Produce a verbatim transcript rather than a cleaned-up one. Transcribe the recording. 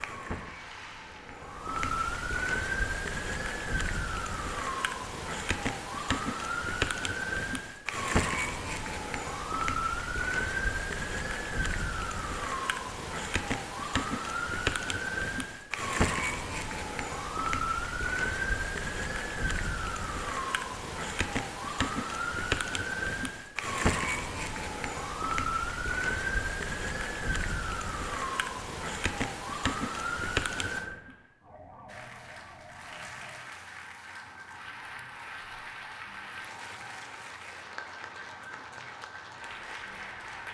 (no speech)